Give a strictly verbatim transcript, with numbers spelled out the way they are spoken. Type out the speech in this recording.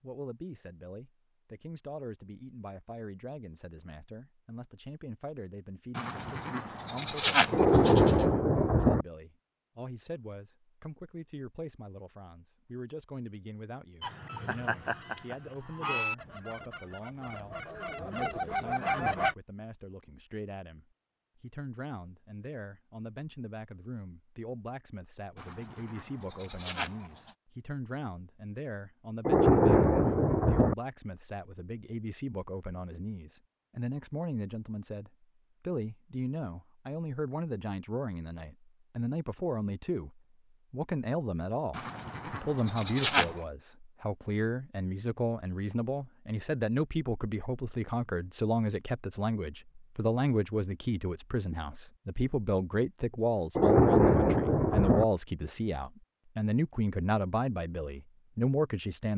"What will it be?" said Billy. "The king's daughter is to be eaten by a fiery dragon," said his master, "unless the champion fighter they've been feeding for six weeks on purpose," said Billy. All he said was, "Come quickly to your place, my little Franz. We were just going to begin without you." No, he had to open the door and walk up the long aisle and make it a silent image with the master looking straight at him. He turned round, and there, on the bench in the back of the room, the old blacksmith sat with a big A B C book open on his knees. He turned round, and there, on the bench in the back of the room, the old blacksmith sat with a big A B C book open on his knees. And the next morning the gentleman said, "Billy, do you know, I only heard one of the giants roaring in the night, and the night before only two. What can ail them at all?" He told them how beautiful it was, how clear and musical and reasonable, and he said that no people could be hopelessly conquered so long as it kept its language, for the language was the key to its prison house. The people build great thick walls all around the country, and the walls keep the sea out. And the new queen could not abide by Billy. No more could she stand